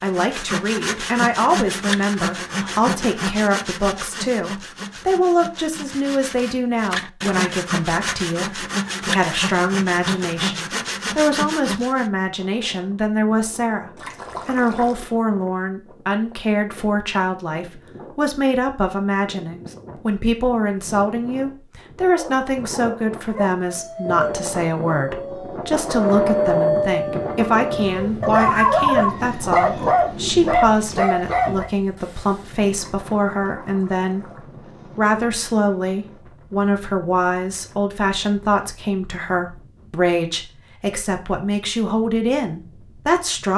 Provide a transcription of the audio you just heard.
I like to read, and I always remember, I'll take care of the books too. They will look just as new as they do now when I give them back to you. He had a strong imagination. There was almost more imagination than there was Sarah, and her whole forlorn, uncared-for child life was made up of imaginings. When people are insulting you, there is nothing so good for them as not to say a word. Just to look at them and think, if I can, why I can, that's all. She paused a minute, looking at the plump face before her, and then, rather slowly, one of her wise, old-fashioned thoughts came to her. Rage, except what makes you hold it in. That's strong.